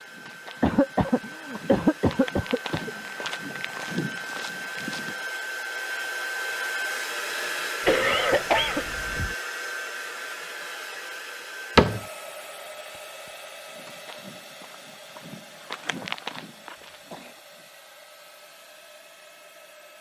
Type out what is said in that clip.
(no speech)